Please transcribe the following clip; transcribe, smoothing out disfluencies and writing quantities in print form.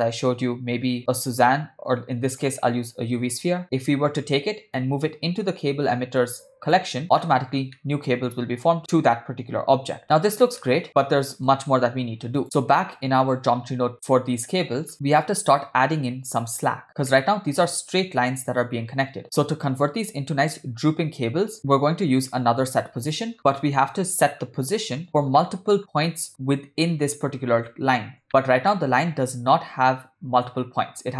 that I showed you, maybe a Suzanne, or in this case, I'll use a UV sphere. If we were to take it and move it into the cable emitters collection, automatically new cables will be formed to that particular object. Now this looks great, but there's much more that we need to do. So back in our geometry node for these cables, we have to start adding in some slack, because right now these are straight lines that are being connected. So to convert these into nice drooping cables, we're going to use another set position, but we have to set the position for multiple points within this particular line. But right now the line does not have multiple points. It